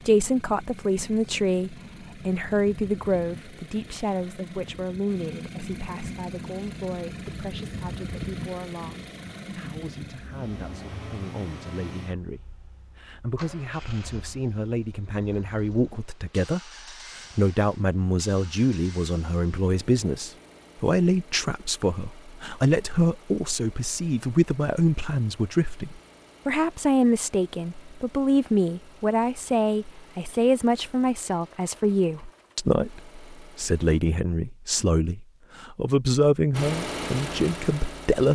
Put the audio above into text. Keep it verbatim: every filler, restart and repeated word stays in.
Jason caught the fleece from the tree and hurried through the grove, the deep shadows of which were illuminated as he passed by the golden glory of the precious object that he bore along. How was he to hand that sort of thing on to Lady Henry? And because he happened to have seen her lady companion and Harry Warkworth together, no doubt Mademoiselle Julie was on her employer's business. So I laid traps for her. I let her also perceive whither my own plans were drifting. Perhaps I am mistaken, but believe me, what I say, I say as much for myself as for you. Tonight, said Lady Henry, slowly, of observing her and Jacob Della